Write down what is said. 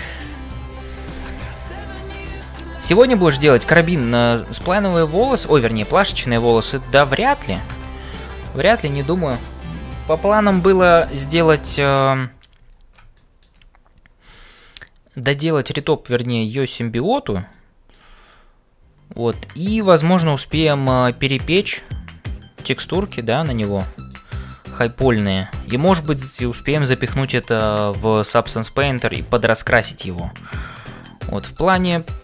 Сегодня будешь делать карабин с плановые волосы, ой, вернее, плашечные волосы? Да вряд ли. Вряд ли, не думаю. По планам было сделать... доделать ретоп, вернее, ее симбиоту. Вот. И, возможно, успеем перепечь текстурки, да, на него. Хайпольные. И, может быть, успеем запихнуть это в Substance Painter и подраскрасить его. Вот, в плане